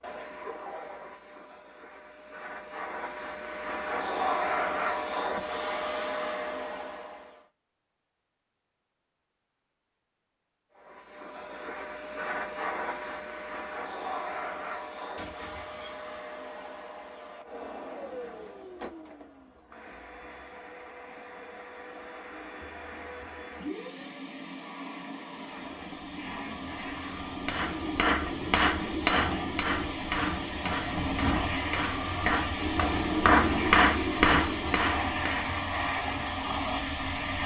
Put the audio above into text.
(no speech)